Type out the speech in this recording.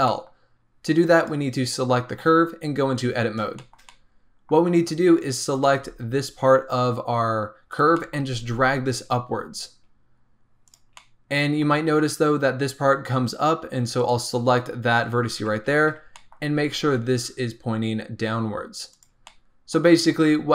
L. To do that, we need to select the curve and go into edit mode. What we need to do is select this part of our curve and just drag this upwards. And you might notice though that this part comes up, and so I'll select that vertex right there and make sure this is pointing downwards. So basically what